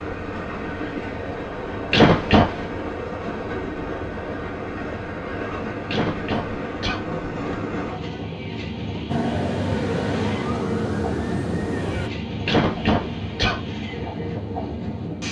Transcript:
(no speech)